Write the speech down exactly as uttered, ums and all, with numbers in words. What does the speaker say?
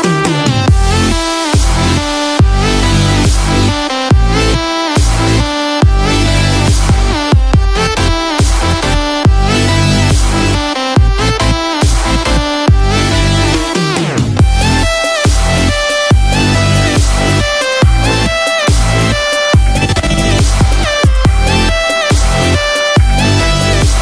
(no speech)